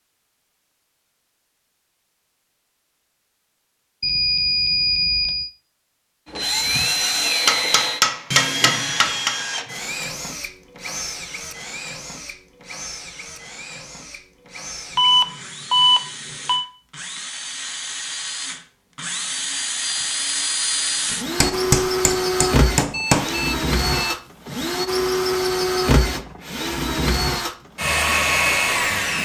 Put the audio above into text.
(no speech)